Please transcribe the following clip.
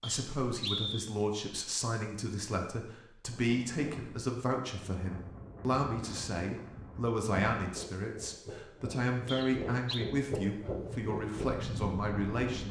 I suppose he would have his lordship's signing to this letter to be taken as a voucher for him. Allow me to say, low as I am in spirits, that I am very angry with you for your reflections on my relation